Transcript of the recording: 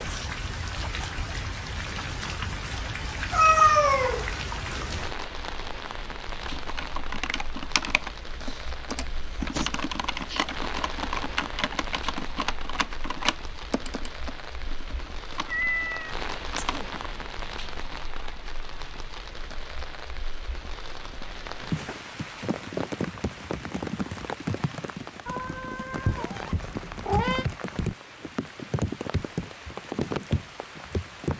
(no speech)